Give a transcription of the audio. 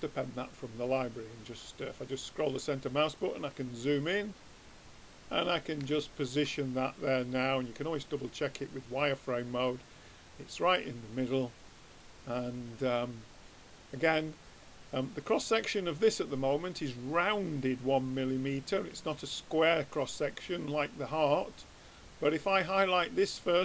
pen that from the library, and just if I just scroll the center mouse button, I can zoom in and I can just position that there now, and you can always double check it with wireframe mode. It's right in the middle, and again, the cross section of this at the moment is rounded 1mm. It's not a square cross section like the heart, but if I highlight this first